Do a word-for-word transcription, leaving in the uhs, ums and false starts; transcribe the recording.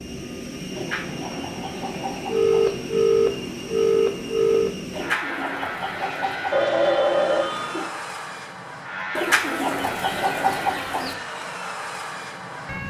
(no speech)